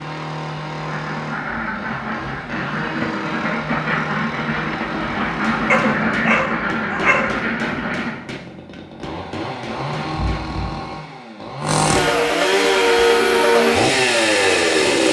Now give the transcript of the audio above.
(no speech)